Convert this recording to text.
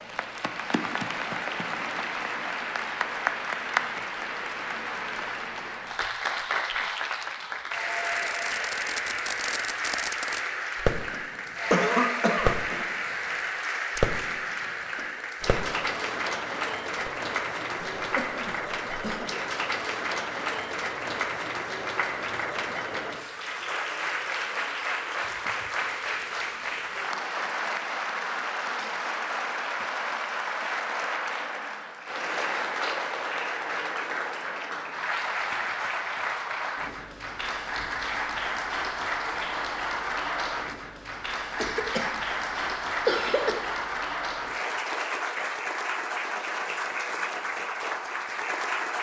(no speech)